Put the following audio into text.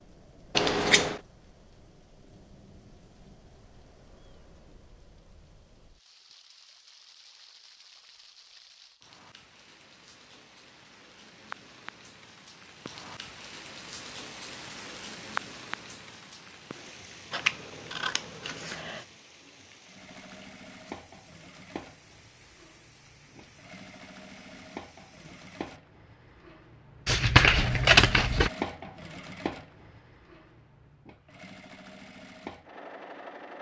(no speech)